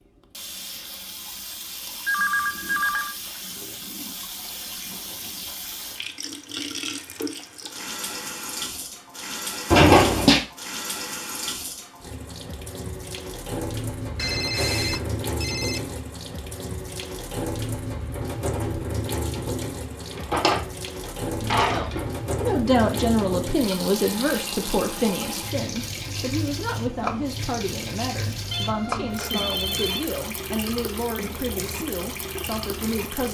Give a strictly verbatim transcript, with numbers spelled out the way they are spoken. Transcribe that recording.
doubt general opinion was adverse to poor Phineas Finn, but he was not without his party in the matter. Bonteen smiled a good deal, and the new Lord Privy Seal felt that the new president